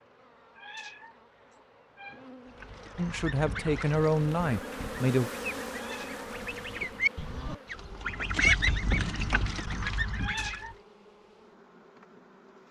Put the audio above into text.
You should have taken her own knife, made of...